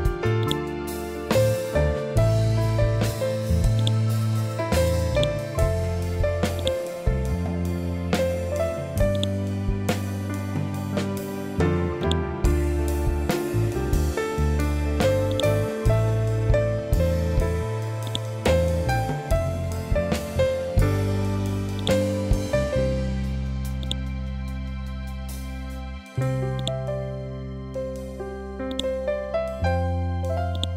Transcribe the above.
(no speech)